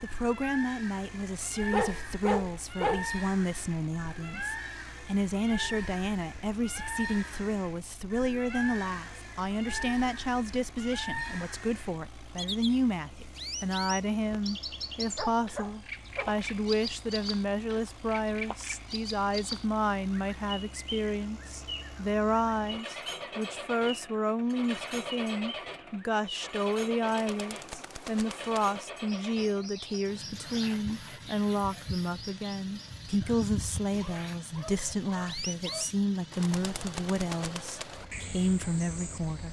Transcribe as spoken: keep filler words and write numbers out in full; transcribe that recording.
The program that night was a series of thrills for at least one listener in the audience. And as Anne assured Diana, every succeeding thrill was thrillier than the last. I understand that child's disposition and what's good for it, better than you, Matthew. And I to him, if possible, I should wish that of the measureless briars these eyes of mine might have experience. Their eyes, which first were only mist within, gushed over the eyelids, and the frost congealed the tears between, and locked them up again. Tinkles of sleigh bells and distant laughter that seemed like the mirth of wood elves came from every quarter.